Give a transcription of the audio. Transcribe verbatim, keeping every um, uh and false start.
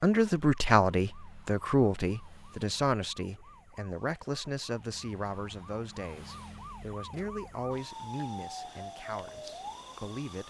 Under the brutality, the cruelty, the dishonesty, and the recklessness of the sea robbers of those days, there was nearly always meanness and cowardice. Believe it